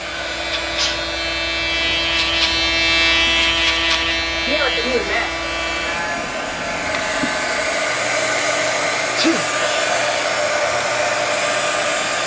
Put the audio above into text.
(no speech)